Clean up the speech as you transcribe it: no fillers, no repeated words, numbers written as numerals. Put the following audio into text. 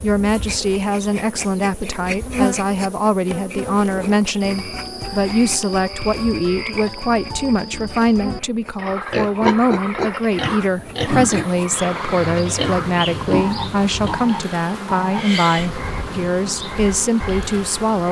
Your Majesty has an excellent appetite, as I have already had the honor of mentioning, but you select what you eat with quite too much refinement to be called for one moment a great eater. Presently, said Porthos phlegmatically, I shall come to that by and by. Yours is simply to swallow